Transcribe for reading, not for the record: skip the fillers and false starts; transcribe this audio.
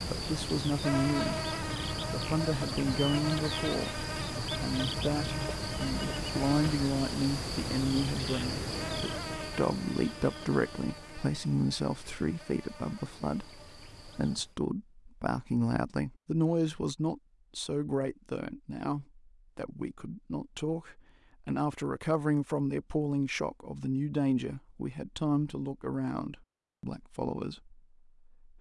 But this was nothing new. The thunder had been going on before, and with that, and with blinding lightning, the enemy had grown. The dog leaped up directly, placing himself 3 feet above the flood, and stood, barking loudly. The noise was not so great though now that we could not talk, and after recovering from the appalling shock of the new danger, we had time to look around. Black followers.